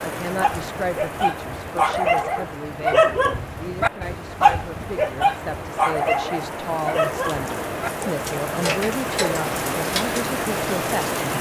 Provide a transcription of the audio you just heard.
I cannot describe her features, for she was heavily veiled. Neither can I describe her figure, except to say that she is tall and slender. Missile, and worthy curiosity is more difficult to affect